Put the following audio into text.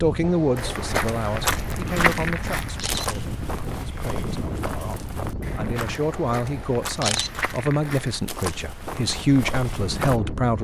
Stalking the woods for several hours, he came upon the tracks which told him his prey was not far off, and in a short while he caught sight of a magnificent creature. His huge antlers held proudly